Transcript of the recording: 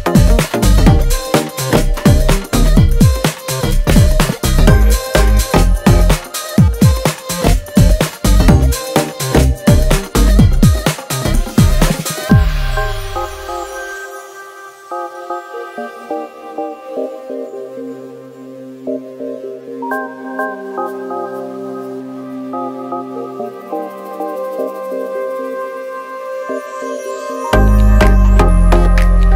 (no speech)